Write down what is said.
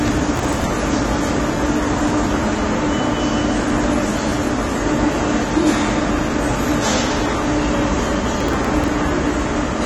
(no speech)